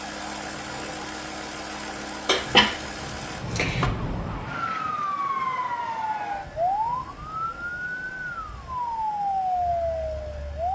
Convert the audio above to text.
(no speech)